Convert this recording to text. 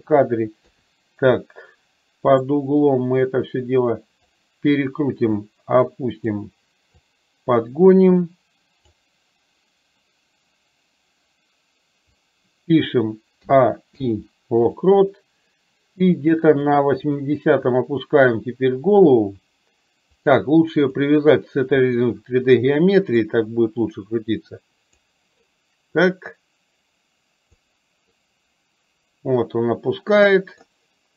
кадре. Так, под углом мы это все дело перекрутим, опустим, подгоним. Пишем AI Lockrod. И где-то на 80-м опускаем теперь голову. Так, лучше ее привязать с этой резиной к 3D геометрии, так будет лучше крутиться. Так. Вот он опускает.